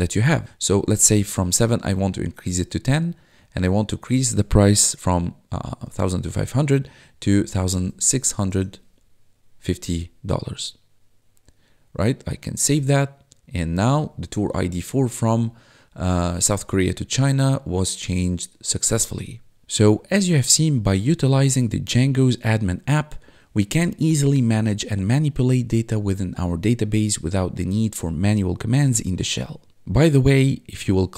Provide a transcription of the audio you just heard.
that you have. So let's say from 7, I want to increase it to 10, and I want to increase the price from 1,000 to 500 to $1,650, right? I can save that. And now the tour ID 4 from South Korea to China was changed successfully. So as you have seen, by utilizing the Django's admin app, we can easily manage and manipulate data within our database without the need for manual commands in the shell. By the way, if you will